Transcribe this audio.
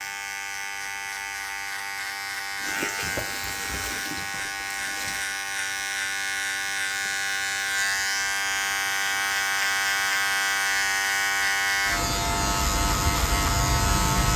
(no speech)